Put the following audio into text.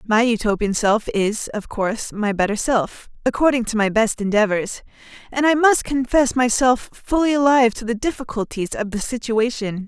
My utopian self is, of course, my better self, according to my best endeavors, and I must confess myself fully alive to the difficulties of the situation.